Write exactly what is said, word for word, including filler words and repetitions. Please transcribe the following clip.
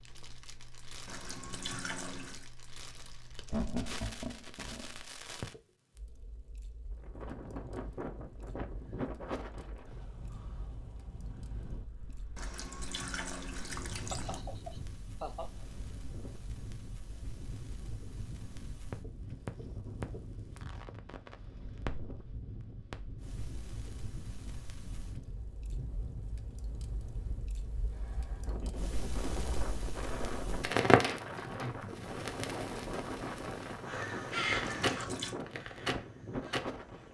(no speech)